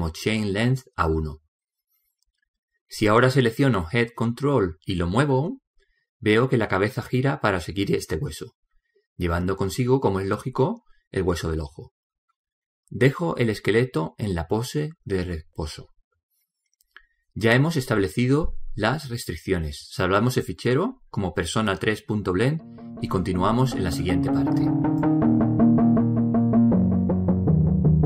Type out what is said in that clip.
chain length a 1. Si ahora selecciono Head Control y lo muevo, veo que la cabeza gira para seguir este hueso, llevando consigo, como es lógico, el hueso del ojo. Dejo el esqueleto en la pose de reposo. Ya hemos establecido las restricciones. Salvamos el fichero como persona3.blend y continuamos en la siguiente parte.